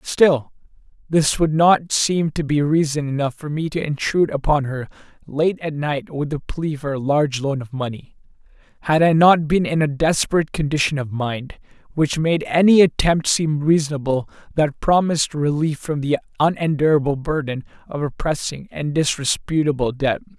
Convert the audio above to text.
Still, this would not seem to be reason enough for me to intrude upon her late at night with the plea for a large loan of money. Had I not been in a desperate condition of mind, which made any attempt seem reasonable that promised relief from the unendurable burden of a pressing and disreputable debt,